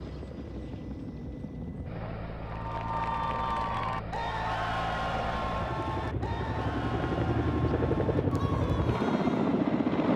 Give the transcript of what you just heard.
(no speech)